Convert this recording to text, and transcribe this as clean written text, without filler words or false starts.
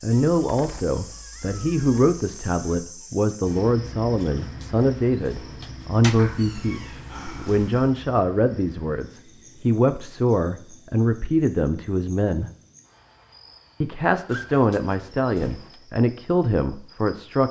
And know also that he who wrote this tablet was the Lord Solomon, son of David, on both these feet. When Janshah read these words, he wept sore, and repeated them to his men. He cast the stone at my stallion, and it killed him, for it struck